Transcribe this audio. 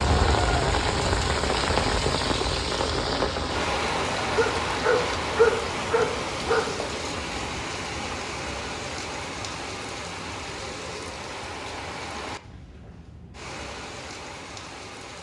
(no speech)